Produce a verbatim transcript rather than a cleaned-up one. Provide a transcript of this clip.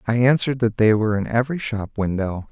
I answered that they were in every shop window.